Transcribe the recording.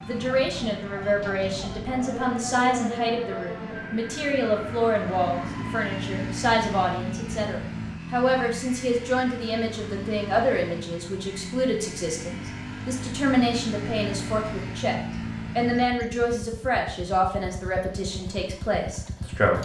The duration of the reverberation depends upon the size and height of the room, material of floor and walls, furniture, size of audience, etc. However, since he has joined to the image of the thing other images which exclude its existence, this determination to pain is forthwith checked, and the man rejoices afresh as often as the repetition takes place. Stroke.